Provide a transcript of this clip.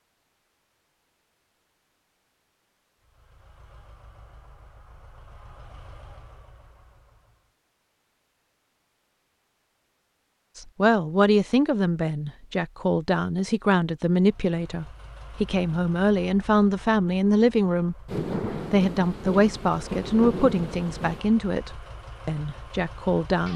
"Well, what do you think of them, Ben?" Jack called down as he grounded the manipulator. He came home early and found the family in the living room. They had dumped the wastebasket and were putting things back into it. "Ben," Jack called down